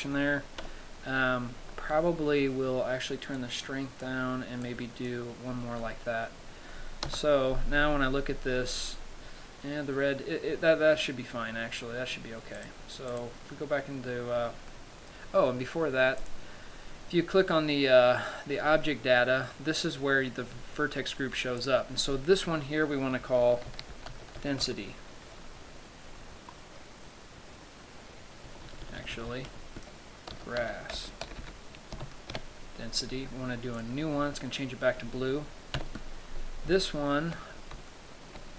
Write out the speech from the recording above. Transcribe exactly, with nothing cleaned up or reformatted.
there. Um, probably will actually turn the strength down and maybe do one more like that. So now when I look at this, and the red, it, it, that, that should be fine actually, that should be okay. So if we go back into, uh, oh, and before that, if you click on the, uh, the object data, this is where the vertex group shows up. And so this one here we want to call density. Actually, grass. Density. We want to do a new one. It's going to change it back to blue. This one,